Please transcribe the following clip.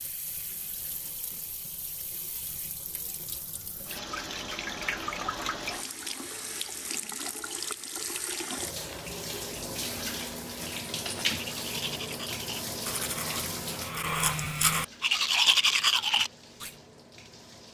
(no speech)